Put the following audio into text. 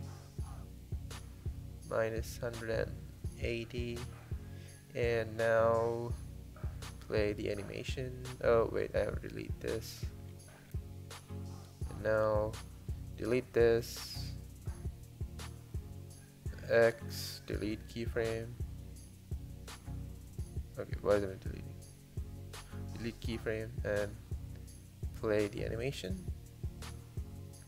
minus 180, and now play the animation. Oh wait, I have to delete this. And now delete this. X, delete keyframe. Okay, why isn't it deleting? Delete keyframe and play the animation.